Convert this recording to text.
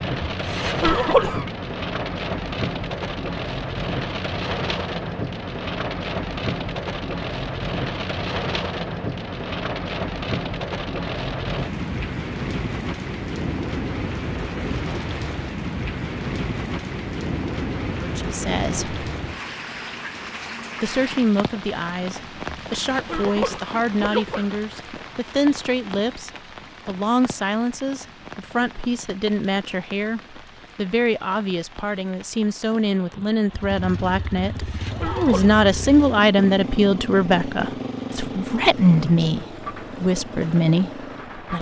She says. The searching look of the eyes, the sharp voice, the hard knotty fingers, the thin straight lips, the long silences, the front piece that didn't match her hair, the very obvious parting that seemed sewn in with linen thread on black net. There was not a single item that appealed to Rebecca. "Threatened me," whispered Minnie.